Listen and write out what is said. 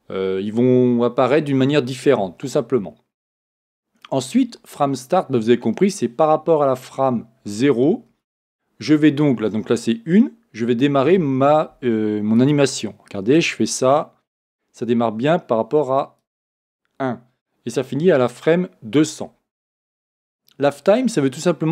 Ils vont apparaître d'une manière différente, tout simplement. Ensuite, frame start, vous avez compris, c'est par rapport à la frame 0. Je vais donc là c'est 1, je vais démarrer mon animation. Regardez, je fais ça, ça démarre bien par rapport à 1. Et ça finit à la frame 200. Lifetime, ça veut tout simplement